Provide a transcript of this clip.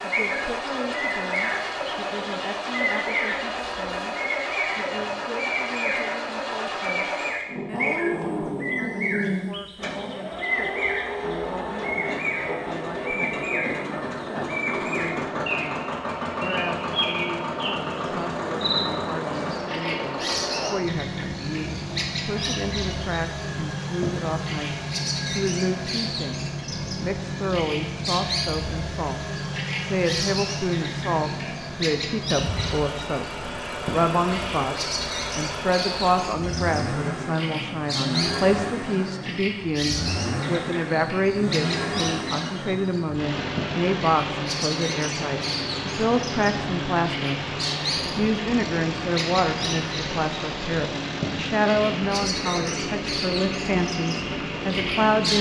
If we click the link below, it is an excellent application for playing. It is good for the utility control code, and it is for consultants too. Before you have time, you push it into the crack and smooth it off nice. To remove 2 things. Mix thoroughly soft soap and salt. Say a tablespoon of salt to a teacup full of soap. Rub on the spots and spread the cloth on the grass where the sun will shine on it. Place the piece to be fumed with an evaporating dish containing concentrated ammonia in a box and close it airtight. Fill cracks in plaster. Use vinegar instead of water to mix the plaster of Paris. Shadow of melancholy text for lit fancies as a cloud